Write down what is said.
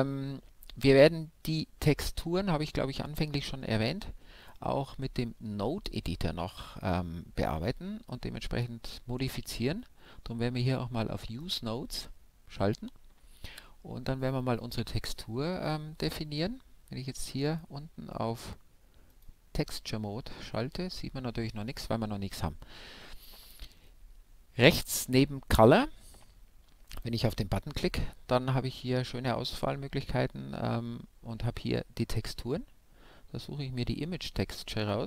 Wir werden die Texturen, habe ich glaube ich anfänglich schon erwähnt, auch mit dem Node-Editor noch bearbeiten und dementsprechend modifizieren. Darum werden wir hier auch mal auf Use Nodes schalten und dann werden wir mal unsere Textur definieren. Wenn ich jetzt hier unten auf Texture Mode schalte, sieht man natürlich noch nichts, weil wir noch nichts haben. Rechts neben Color, wenn ich auf den Button klicke, dann habe ich hier schöne Auswahlmöglichkeiten und habe hier die Texturen. Da suche ich mir die Image Texture raus.